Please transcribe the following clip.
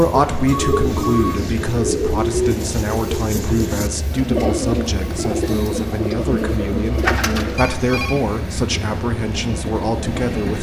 ought we to conclude, because Protestants in our time prove as dutiful subjects as those of any other communion, that therefore such apprehensions were altogether without